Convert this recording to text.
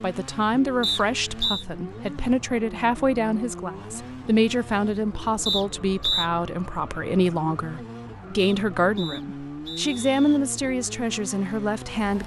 By the time the refreshed Puffin had penetrated halfway down his glass, the Major found it impossible to be proud and proper any longer. Gained her garden room. She examined the mysterious treasures in her left hand,